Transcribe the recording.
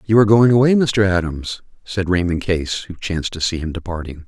"You are going away, Mr. Adams," said Raymond Case, who chanced to see him departing.